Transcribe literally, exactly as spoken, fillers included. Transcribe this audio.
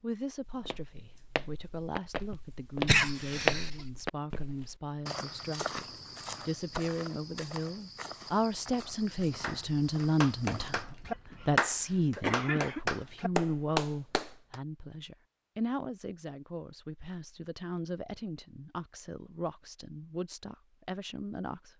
With this apostrophe, we took a last look at the gleaming gables and sparkling spires of Stratford disappearing over the hill. Our steps and faces turned to London town, that seething whirlpool of human woe and pleasure. In our zigzag course we passed through the towns of Ettington, Oxhill, Roxton, Woodstock, Evesham, and Oxford.